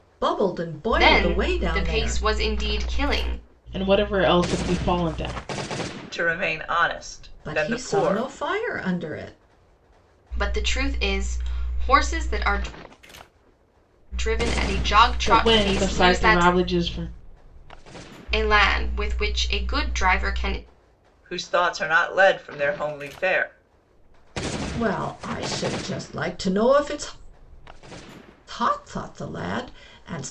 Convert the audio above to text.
bubbled and boiled away down there. The pace was indeed killing. And whatever else had befallen them. To remain honest. But he saw no fire under it. But the truth is, horses that are driven at a jog-trot pace besides the ravages from a land with which a good driver can... Whose thoughts are not led from their homely fare. Well, I should just like to know if it's hot, thought the lad, and